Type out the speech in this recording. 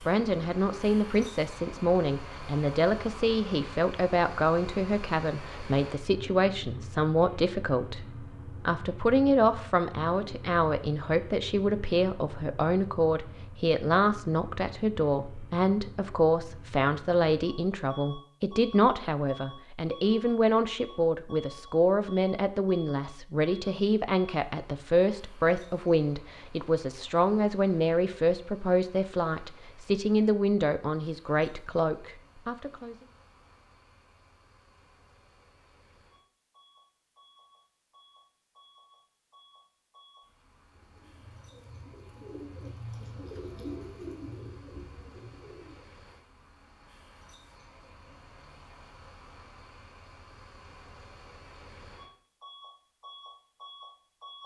Brandon had not seen the princess since morning, and the delicacy he felt about going to her cabin made the situation somewhat difficult. After putting it off from hour to hour in hope that she would appear of her own accord, he at last knocked at her door, and, of course, found the lady in trouble. It did not, however, and even went on shipboard with a score of men at the windlass, ready to heave anchor at the first breath of wind. It was as strong as when Mary first proposed their flight, sitting in the window on his great cloak. After closing